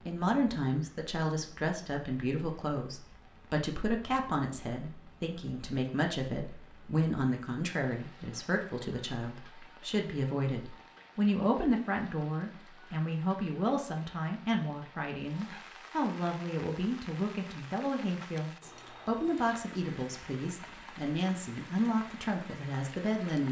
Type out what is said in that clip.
In modern times the child is dressed up in beautiful clothes, but to put a cap on its head, thinking to make much of it, when on the contrary it is hurtful to the child, should be avoided. When you open the front door, and we hope you will sometime, and walk right in, how lovely it will be to look into yellow hayfields. Open the box of eatables, please, and Nancy, unlock the trunk that has the bed linen.